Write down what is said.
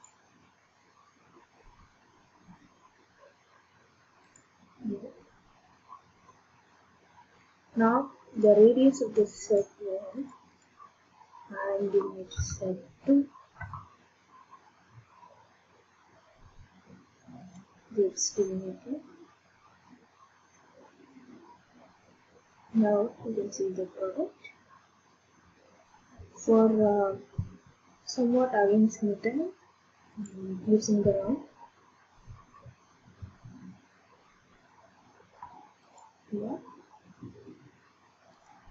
Now the radius of this set 1, I am giving it set 2, gives 2 meters. Now you can see the product. For somewhat against Newton, using the round. Yeah.